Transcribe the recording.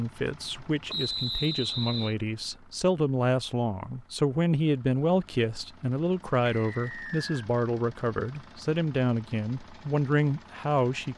fits, which is contagious among ladies, seldom last long, so when he had been well kissed and a little cried over, Mrs. Bartle recovered, set him down again, wondering how she